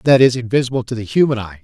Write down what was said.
that is invisible to the human eye.